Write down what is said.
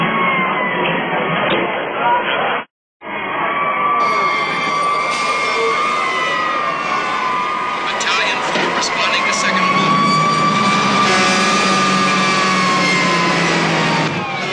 (no speech)